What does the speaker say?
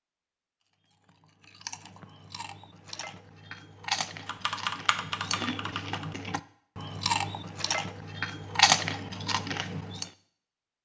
(no speech)